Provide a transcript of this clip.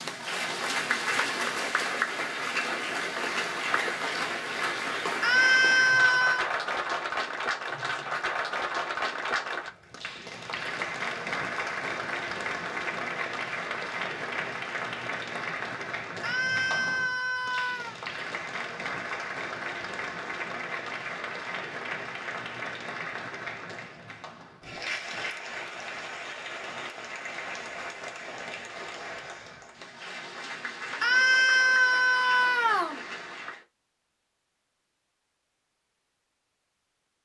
(no speech)